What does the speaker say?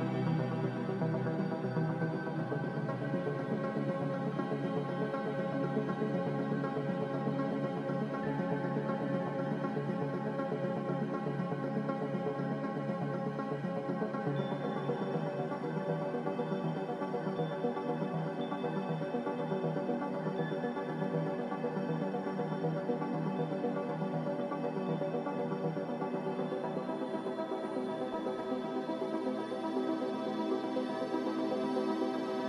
(no speech)